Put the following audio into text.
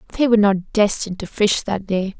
They were not destined to fish that day.